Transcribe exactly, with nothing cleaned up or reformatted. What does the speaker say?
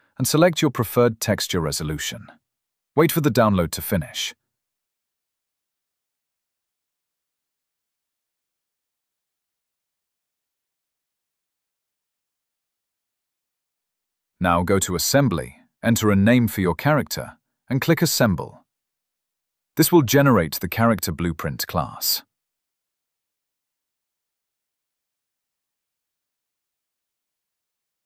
and select your preferred texture resolution. Wait for the download to finish. Now go to Assembly, enter a name for your character, and click Assemble. This will generate the Character Blueprint class.